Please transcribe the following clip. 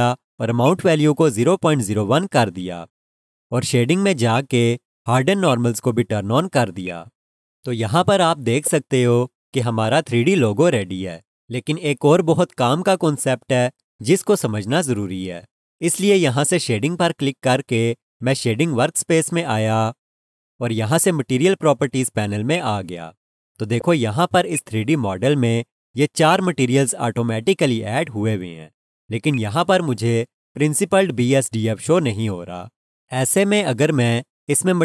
और amount value को 0.01 कर दिया और शेडिंग में जाके हार्डन नॉर्मल्स को भी टर्न ऑन कर दिया। तो यहाँ पर आप देख सकते हो कि हमारा 3D लोगो रेडी है। लेकिन एक और बहुत काम का कॉन्सेप्ट है जिसको समझना ज़रूरी है, इसलिए यहाँ से शेडिंग पर क्लिक करके मैं शेडिंग वर्कस्पेस में आया और यहाँ से मटेरियल प्रॉपर्टीज़ पैनल में आ गया। तो देखो यहाँ पर इस 3D मॉडल में ये 4 मटेरियल्स ऑटोमेटिकली ऐड हुए हैं, लेकिन यहाँ पर मुझे प्रिंसिपल्ड BSDF शो नहीं हो रहा। ऐसे में अगर मैं इसमें